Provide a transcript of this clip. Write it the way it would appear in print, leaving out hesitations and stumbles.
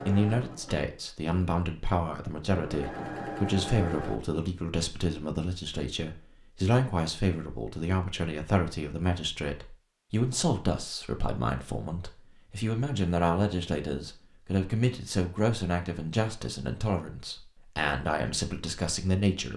In the United States, the unbounded power of the majority, which is favourable to the legal despotism of the legislature, is likewise favourable to the arbitrary authority of the magistrate. "You insult us," replied my informant, "if you imagine that our legislators could have committed so gross an act of injustice and intolerance." "And I am simply discussing the nature